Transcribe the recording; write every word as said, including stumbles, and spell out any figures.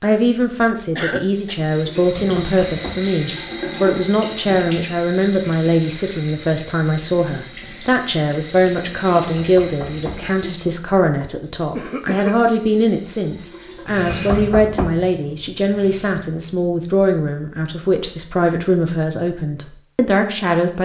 I have even fancied that the easy chair was brought in on purpose for me, for it was not the chair in which I remembered my lady sitting the first time I saw her. That chair was very much carved and gilded, with a countess's coronet at the top. I had hardly been in it since, as, when we read to my lady, she generally sat in the small withdrawing room out of which this private room of hers opened. The dark shadows by